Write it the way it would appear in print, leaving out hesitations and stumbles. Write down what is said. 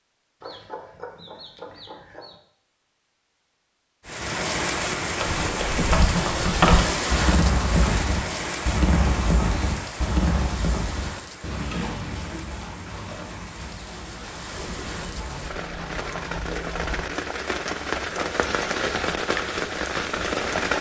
(no speech)